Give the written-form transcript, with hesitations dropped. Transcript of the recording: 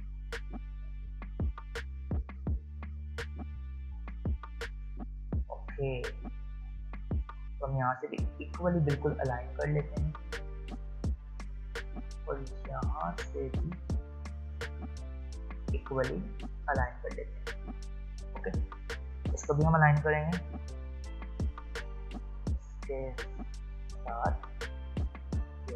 Okay, तो हम यहाँ से भी इक्वली बिल्कुल अलाइन कर लेते हैं और यहाँ से भी इक्वली अलाइन कर लेते हैं। ओके, इसको भी हम अलाइन करेंगे इसके साथ।